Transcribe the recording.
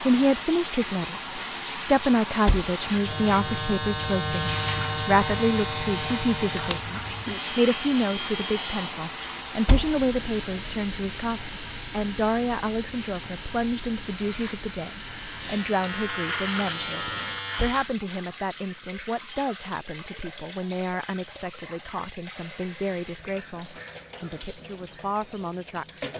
When he had finished his letter, Stepan Arkadyevitch moved the office papers closer, rapidly looked through 2 pieces of paper, made a few notes with a big pencil, and pushing away the papers turned to his coffee. And Darya Alexandrovna plunged into the duties of the day and drowned her grief in them for a bit. There happened to him at that instant what does happen to people when they are unexpectedly caught in something very disgraceful. And the picture was far from unattractive.